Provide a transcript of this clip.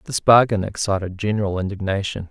This bargain excited general indignation.